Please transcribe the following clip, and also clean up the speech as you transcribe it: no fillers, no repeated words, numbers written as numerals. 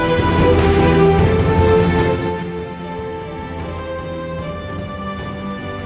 (no speech)